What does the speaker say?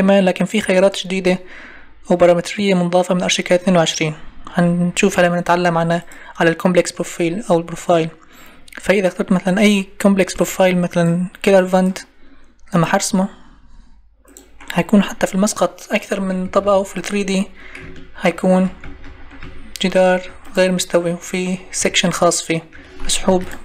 كمان، لكن في خيارات جديدة وبارامترية مضافة من أرشيكاد 22 هنشوفها لما نتعلم عنها على الكومبلكس بروفايل أو البروفايل. فإذا اخترت مثلا أي كومبلكس بروفايل مثلا كيلر فاند، لما حرسمه هيكون حتى في المسقط أكثر من طبقة، وفي ال 3D هيكون جدار غير مستوي وفي سيكشن خاص فيه مسحوب